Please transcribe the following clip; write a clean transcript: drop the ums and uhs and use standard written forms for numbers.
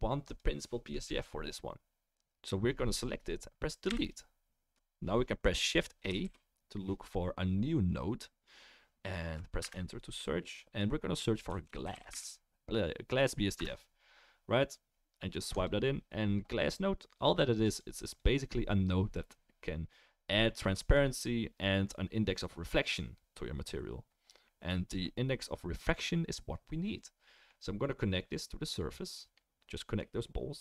want the principal PSDF for this one. So we're going to select it and press delete. Now we can press Shift A to look for a new node and press enter to search. And we're going to search for glass BSDF, right? And just swipe that in. And glass node, all that it is, it's basically a node that can add transparency and an index of reflection to your material. And the index of refraction is what we need. So I'm going to connect this to the surface. Just connect those balls